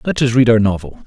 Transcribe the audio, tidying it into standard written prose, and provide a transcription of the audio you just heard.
Let us read our novel.